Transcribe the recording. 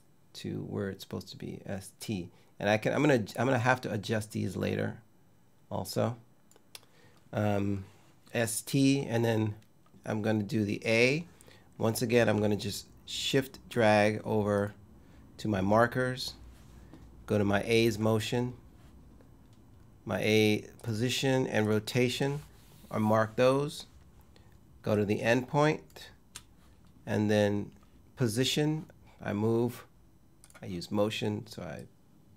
to where it's supposed to be as T. And I'm gonna have to adjust these later also. ST, and then I'm going to do the A. Once again, I'm going to just shift drag over to my markers, go to my A's motion, my A position and rotation, or mark those, go to the endpoint, and then position, I move, I use motion, so I